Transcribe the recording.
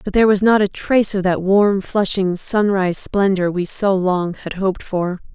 but there was not a trace of that warm, flushing sunrise splendor we so long had hoped for.